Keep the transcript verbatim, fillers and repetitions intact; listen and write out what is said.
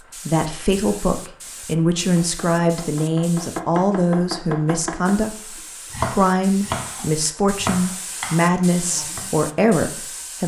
that fatal book in which are inscribed the names of all those whom misconduct, crime, misfortune, madness, or error